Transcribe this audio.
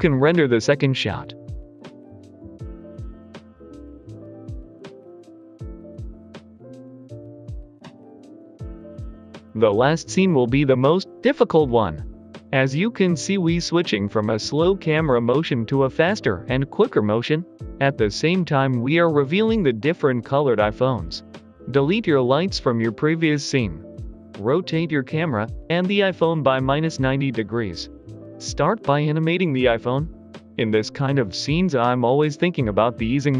can render the second shot. The last scene will be the most difficult one. As you can see, we switching from a slow camera motion to a faster and quicker motion. At the same time, we are revealing the different colored iPhones. Delete your lights from your previous scene. Rotate your camera and the iPhone by -90 degrees. Start by animating the iPhone. In this kind of scenes, I'm always thinking about the easing